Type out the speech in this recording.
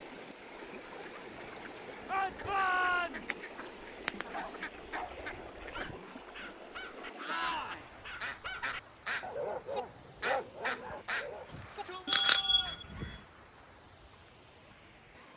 (no speech)